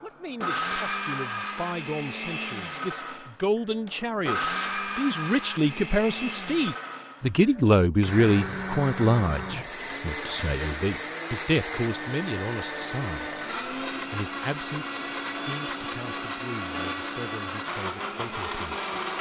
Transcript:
What mean this costume of bygone centuries, this golden chariot, these richly caparisoned steeds? The giddy globe is really quite large, not to say obese. His death caused many an honest sigh, and his absence seems to cast a gloom over several of his favourite contemplants.